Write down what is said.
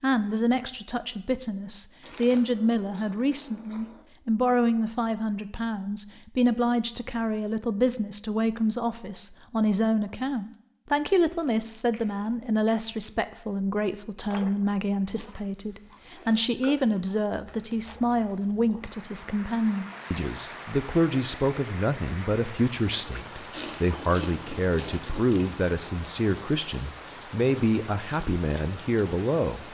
And as an extra touch of bitterness, the injured miller had recently, in borrowing the £500, been obliged to carry a little business to Wakem's office on his own account. "Thank you, little miss," said the man, in a less respectful and grateful tone than Maggie anticipated, and she even observed that he smiled and winked at his companion. The clergy spoke of nothing but a future state. They hardly cared to prove that a sincere Christian may be a happy man here below,